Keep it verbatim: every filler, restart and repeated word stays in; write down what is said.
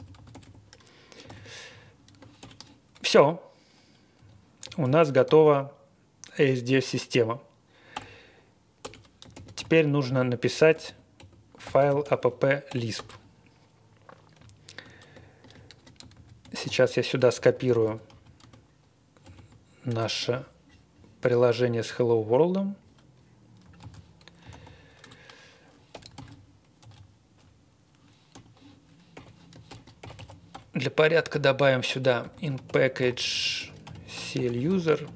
Все. У нас готова эс ди эф-система. Теперь нужно написать файл app.lisp. Сейчас я сюда скопирую наше приложение с Hello World. Для порядка добавим сюда in package cl user.